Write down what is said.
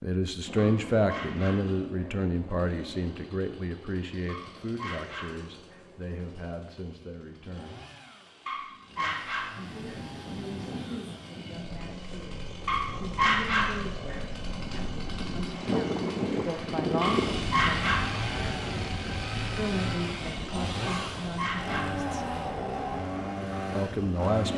It is a strange fact that none of the returning parties seem to greatly appreciate the food luxuries they have had since their return. Welcome the last